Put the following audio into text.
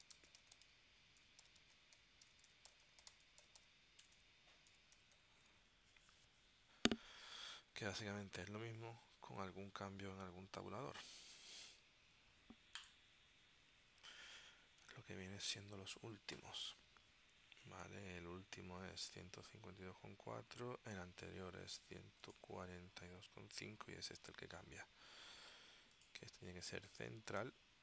Que básicamente es lo mismo con algún cambio en algún tabulador. Lo que viene siendo los últimos. Vale, el último es 152,4, el anterior es 142,5 y es este el que cambia. Que este tiene que ser central